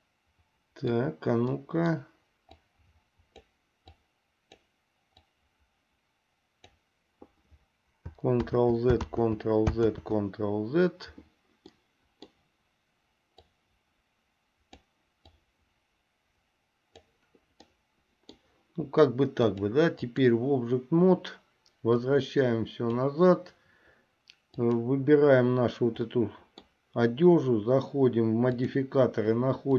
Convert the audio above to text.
Так, а ну-ка. Ctrl-Z, Ctrl-Z, Ctrl-Z. Ну, как бы так бы, да. Теперь в Object Mode возвращаем все назад. Выбираем нашу вот эту одежду. Заходим в модификаторы, находим